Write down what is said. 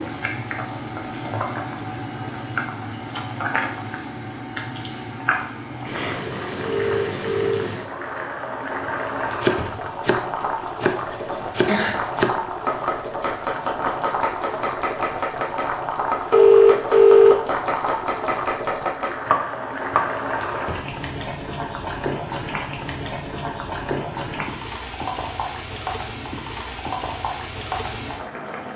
(no speech)